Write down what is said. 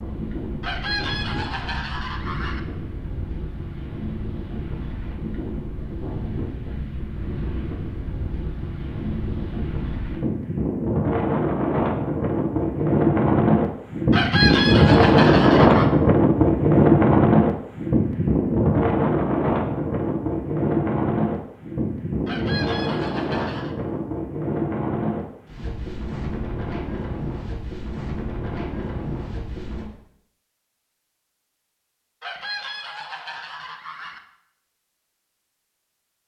(no speech)